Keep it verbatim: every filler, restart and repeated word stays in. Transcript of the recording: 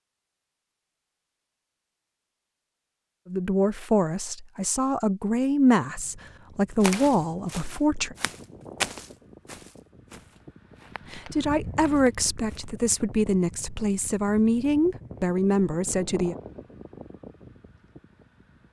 of the dwarf forest, I saw a gray mass like the wall of a fortress. Did I ever expect that this would be the next place of our meeting? Barry member said to the